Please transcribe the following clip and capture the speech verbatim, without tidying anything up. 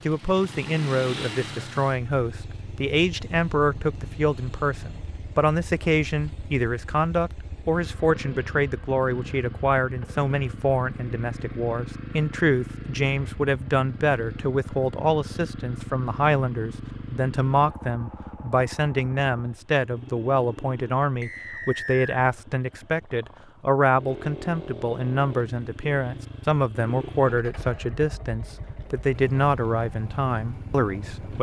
To oppose the inroad of this destroying host, the aged emperor took the field in person, but on this occasion, either his conduct or his fortune betrayed the glory which he had acquired in so many foreign and domestic wars. In truth, James would have done better to withhold all assistance from the Highlanders than to mock them by sending them instead of the well-appointed army which they had asked and expected, a rabble contemptible in numbers and appearance. Some of them were quartered at such a distance that they did not arrive in time.